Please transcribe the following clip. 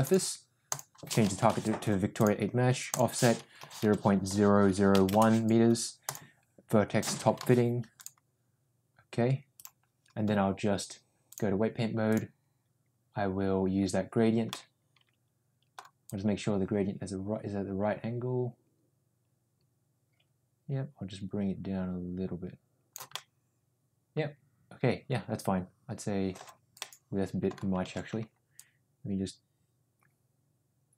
surface. Change the target to Victoria 8 mesh, offset 0.001 meters, vertex top fitting. Okay, and then I'll just go to weight paint mode. I will use that gradient. I'll just make sure the gradient is at the right angle. Yep, I'll just bring it down a little bit. Yep, okay, yeah, that's fine. I'd say that's a bit much actually. Let me just